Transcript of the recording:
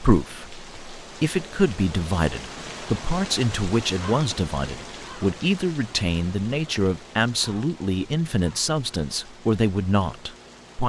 Proof. If it could be divided, the parts into which it was divided would either retain the nature of absolutely infinite substance or they would not.